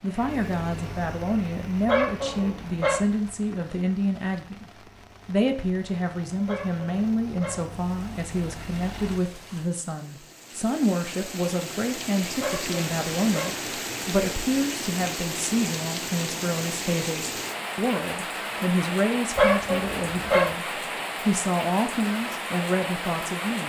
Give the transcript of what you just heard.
The fire gods of Babylonia never achieved the ascendancy of the Indian Agni. They appear to have resembled him mainly insofar as he was connected with the sun. Sun worship was of great antiquity in Babylonia, but appears to have been seasonal in its earliest phases, or when his rays penetrated every pore. He saw all things and read the thoughts of men.